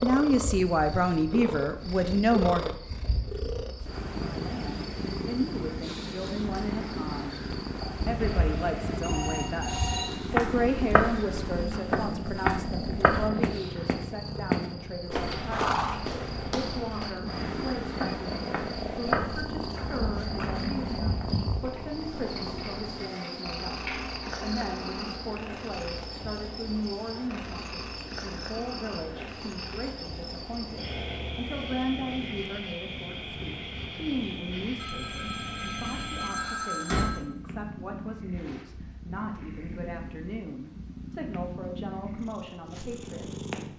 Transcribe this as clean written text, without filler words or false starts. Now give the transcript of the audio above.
Now you see why Brownie Beaver would no more on our land than you would think of building one in a pond. Everybody likes his own way best. Their gray hair and whiskers at once pronounced them to be Brownie Beavers who sat down in the trader's own pasture. Bush Walker, slaves like Walker, who had purchased fur and abused them, put them in prison till his game was made up, and then with his 40 slaves started for New Orleans hunting. The whole village seemed greatly disappointed until Granddaddy Beaver made a short speech. Being a newspaper, he thought he ought to say nothing except what was news, not even good afternoon, signal for a general commotion on the Patriots.